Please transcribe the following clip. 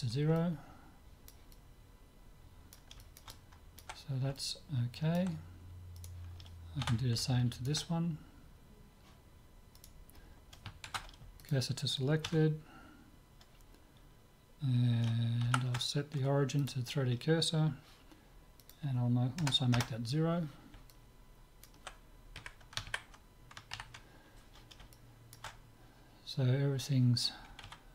to 0. So that's okay. I can do the same to this one. Cursor to selected. And I'll set the origin to 3D cursor. And I'll also make that 0. So everything's